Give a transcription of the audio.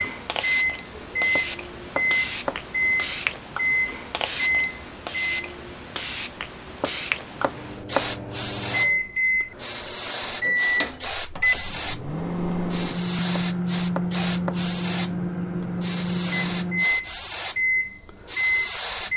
(no speech)